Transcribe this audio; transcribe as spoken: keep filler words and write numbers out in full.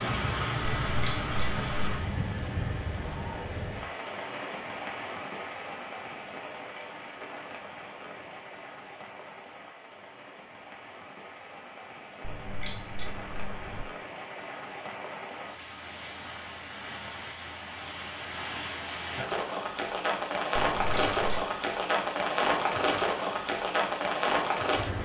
(no speech)